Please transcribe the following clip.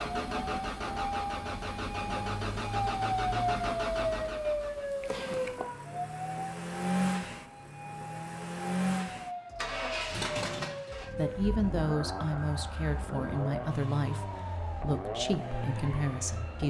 That even those I most cared for in my other life look cheap in comparison.